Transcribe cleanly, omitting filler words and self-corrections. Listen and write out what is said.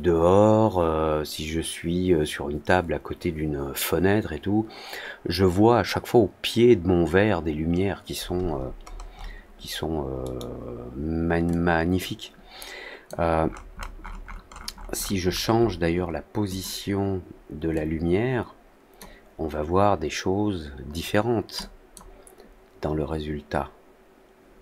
dehors, si je suis sur une table à côté d'une fenêtre et tout, je vois à chaque fois au pied de mon verre des lumières qui sont magnifiques. Si je change d'ailleurs la position de la lumière, on va voir des choses différentes dans le résultat.